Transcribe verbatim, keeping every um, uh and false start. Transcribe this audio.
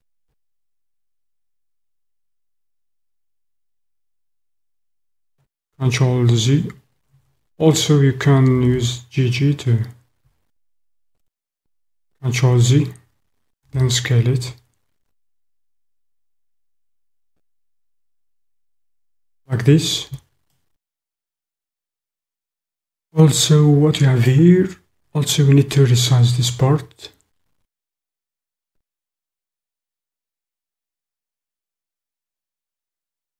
Control Z. Also you can use G G to Control Z, then scale it. Like this. Also what we have here, also we need to resize this part.